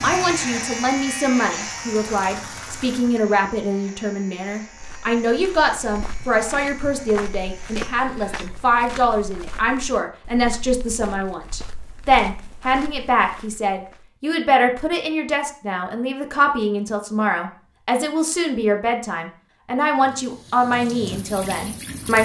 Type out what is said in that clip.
I want you to lend me some money, he replied, speaking in a rapid and determined manner. I know you've got some, for I saw your purse the other day and it hadn't less than $5 in it, I'm sure, and that's just the sum I want. Then, handing it back, he said, you had better put it in your desk now and leave the copying until tomorrow, as it will soon be your bedtime, and I want you on my knee until then. My